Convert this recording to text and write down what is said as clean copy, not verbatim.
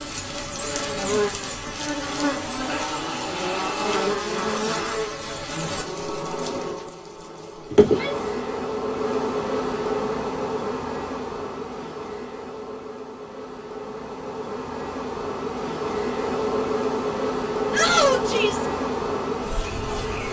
Oh, jeez!